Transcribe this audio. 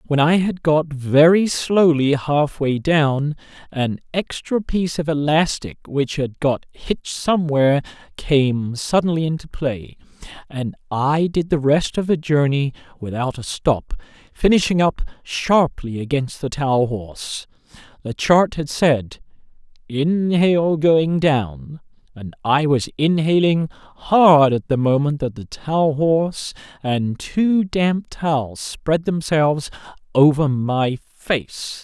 When I had got very slowly halfway down, an extra piece of elastic which had got hitched somewhere came suddenly into play, and I did the rest of the journey without a stop, finishing up sharply against the towel horse. The chart had said, "Inhale going down," and I was inhaling hard at the moment that the towel horse and 2 damp towels spread themselves over my face.